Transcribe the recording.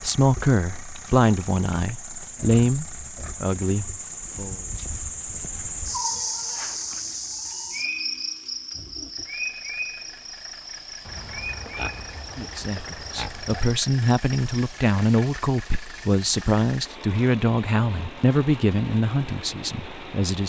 Small cur, blind of one eye, lame, ugly, old. A person happening to look down an old coal pit was surprised to hear a dog howling. Never be given in the hunting season, as it is